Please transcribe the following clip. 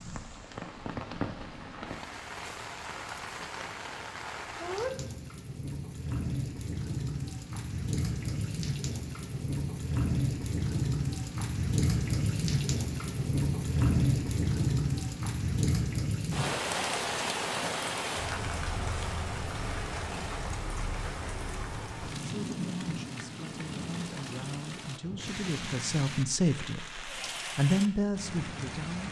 Until she believes herself in safety, and then bears swiftly down.